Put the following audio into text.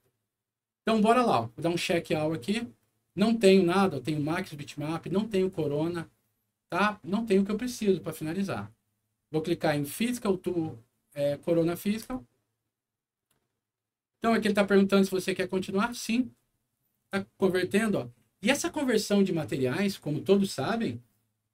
Então, bora lá. Vou dar um check all aqui. Não tenho nada, eu tenho Max Bitmap, não tenho Corona, tá? Não tenho o que eu preciso para finalizar. Vou clicar em Physical to Corona Physical. Então, aqui ele está perguntando se você quer continuar. Sim. Está convertendo, ó. E essa conversão de materiais, como todos sabem,